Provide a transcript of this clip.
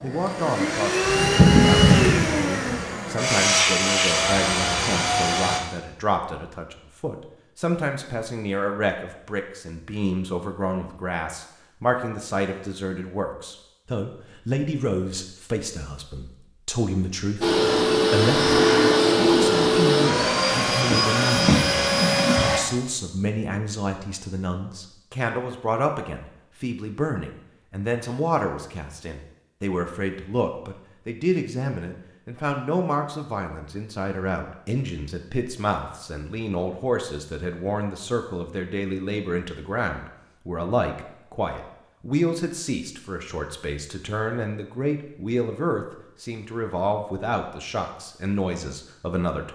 He walked on across the street, sometimes getting his head dragging like a hump for a rock that had dropped at a touch of the foot, sometimes passing near a wreck of bricks and beams overgrown with grass, marking the site of deserted works. So, Lady Rose faced her husband, told him the truth, and left source of many anxieties to the nuns. Candle was brought up again, feebly burning, and then some water was cast in. They were afraid to look, but they did examine it, and found no marks of violence inside or out. Engines at pits' mouths and lean old horses that had worn the circle of their daily labor into the ground were alike quiet. Wheels had ceased for a short space to turn, and the great wheel of earth seemed to revolve without the shocks and noises of another